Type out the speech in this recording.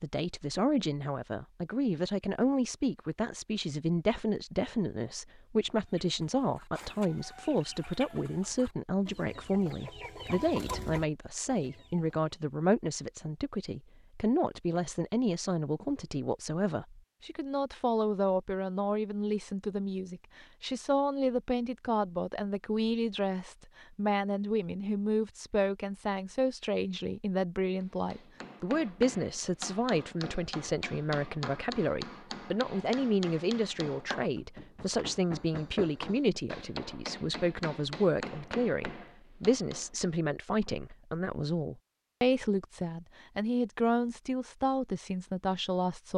The date of this origin, however, I grieve that I can only speak with that species of indefinite definiteness which mathematicians are, at times, forced to put up with in certain algebraic formulae. The date, I may thus say, in regard to the remoteness of its antiquity, cannot be less than any assignable quantity whatsoever. She could not follow the opera, nor even listen to the music. She saw only the painted cardboard and the queerly dressed men and women who moved, spoke and sang so strangely in that brilliant light. The word business had survived from the 20th century American vocabulary, but not with any meaning of industry or trade, for such things being purely community activities were spoken of as work and clearing. Business simply meant fighting, and that was all. Faith looked sad, and he had grown still stouter since Natasha last saw